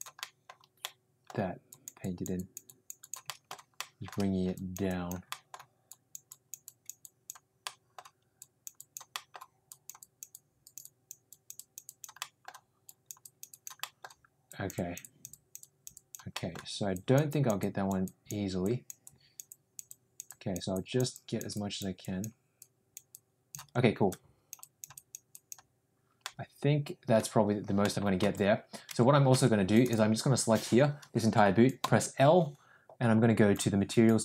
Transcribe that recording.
that painted in. Just bringing it down. Okay. Okay, so I don't think I'll get that one easily. Okay, so I'll just get as much as I can. Okay, cool. I think that's probably the most I'm going to get there. So what I'm also going to do is I'm just going to select here, this entire boot, press L, and I'm going to go to the Materials